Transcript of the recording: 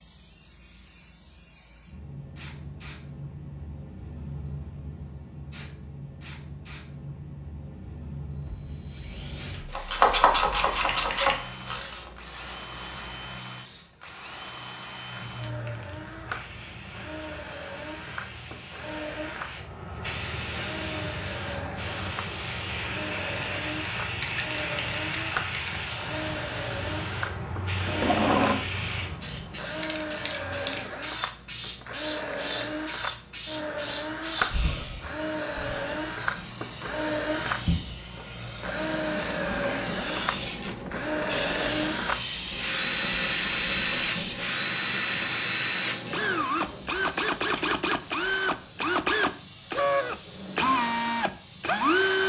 (no speech)